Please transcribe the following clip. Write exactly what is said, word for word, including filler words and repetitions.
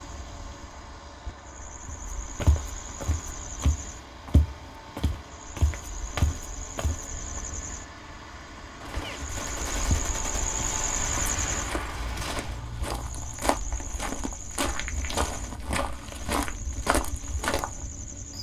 (no speech)